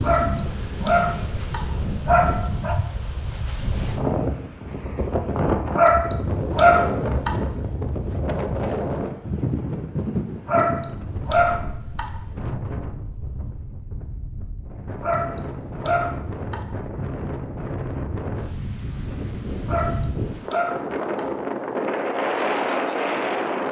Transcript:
(no speech)